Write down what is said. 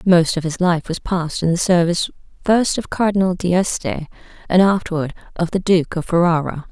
Most of his life was passed in the service first of Cardinal d'Este and afterward of the Duke of Ferrara.